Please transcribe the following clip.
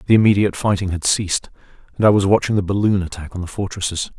The immediate fighting had ceased, and I was watching the balloon attack on the fortresses.